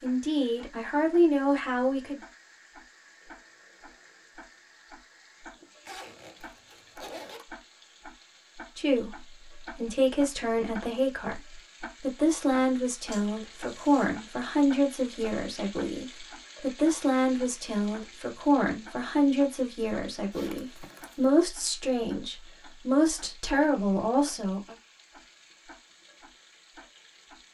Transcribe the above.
Indeed, I hardly know how we could... Chew, and take his turn at the hay cart. That this land was tilled for corn for hundreds of years, I believe. That this land was tilled for corn for hundreds of years, I believe. Most strange, most terrible also.